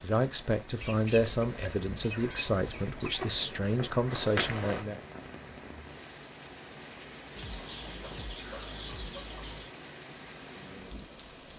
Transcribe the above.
Did I expect to find there some evidence of the excitement which this strange conversation might now...